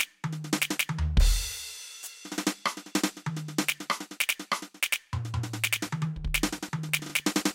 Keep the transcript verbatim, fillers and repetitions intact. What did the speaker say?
(no speech)